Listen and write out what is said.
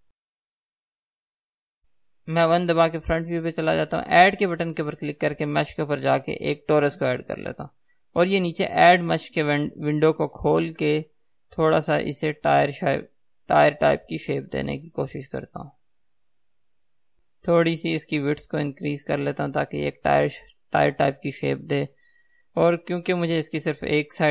मैं 1 दबा के फ्रंट व्यू पे चला जाता हूँ। ऐड के बटन के ऊपर क्लिक करके मैश के ऊपर जाके एक टोरस को ऐड कर लेता हूँ और ये नीचे ऐड मैश के विंडो को खोल के थोड़ा सा इसे टायर टाइप की शेप देने की कोशिश करता हूँ। थोड़ी सी इसकी विड्थ को इंक्रीज कर लेता हूँ ताकि एक टायर टाइप की शेप दे। और क्योंकि मुझे इसकी सिर्फ एक साइड